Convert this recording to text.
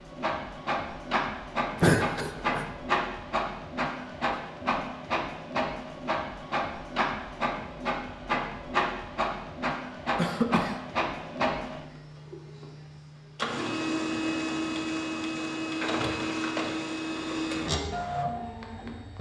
(no speech)